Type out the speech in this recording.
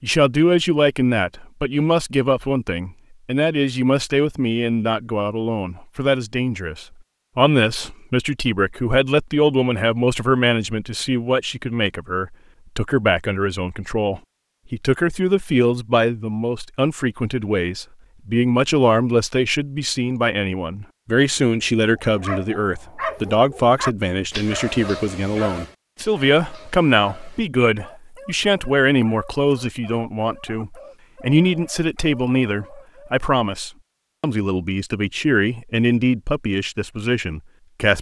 You shall do as you like in that, but you must give up one thing, and that is you must stay with me and not go out alone, for that is dangerous." On this, Mr. Tebrick, who had let the old woman have most of her management to see what she could make of her, took her back under his own control. He took her through the fields by the most unfrequented ways, being much alarmed lest they should be seen by anyone. Very soon she led her cubs into the earth. The dog Fox had vanished, and Mr. Tebrick was again alone. "Sylvia, come now, be good. You shan't wear any more clothes if you don't want to. And you needn't sit at table neither, I promise." Clumsy little beast of a cheery and indeed puppyish disposition, Caspar